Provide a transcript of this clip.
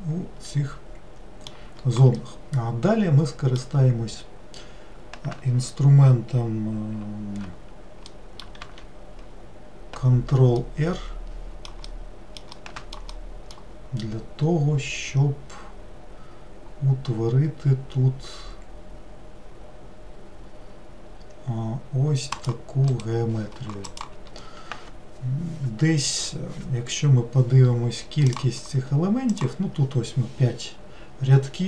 у цих зонах. А далі ми скористаємось інструментом Ctrl-R для того, щоб утворити тут ось таку геометрію. Десь, якщо ми подивимось кількість цих елементів, ну тут ось ми 5 рядків.